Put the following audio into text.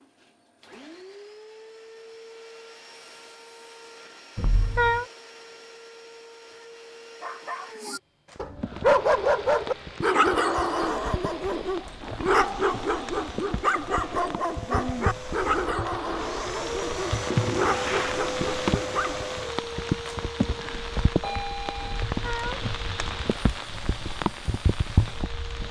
(no speech)